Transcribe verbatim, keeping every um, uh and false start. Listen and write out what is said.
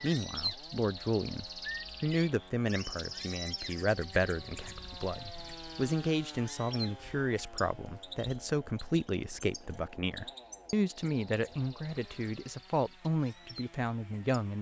Meanwhile, Lord Julian, who knew the feminine part of humanity rather better than Cackling Blood, was engaged in solving the curious problem that had so completely escaped the Buccaneer. News to me that ingratitude is a fault only to be found in the young and